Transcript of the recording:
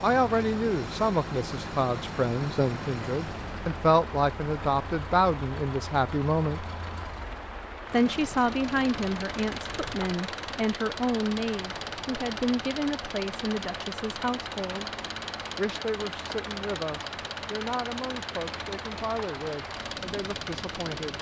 I already knew some of Mrs. Todd's friends and kindred, and felt like an adopted Bowden in this happy moment. Then she saw behind him her aunt's footman and her own maid, who had been given a place in the Duchess's household. "Wish they were sitting with us. They're not among folks they can parley with, and they look disappointed.